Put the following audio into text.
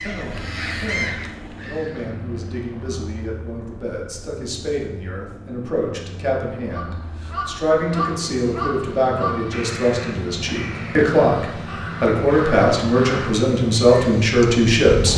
An old man who was digging busily at one of the beds stuck his spade in the earth and approached, cap in hand, striving to conceal a quid of tobacco he had just thrust into his cheek. 8 o'clock. At 1:15, a merchant presented himself to insure 2 ships.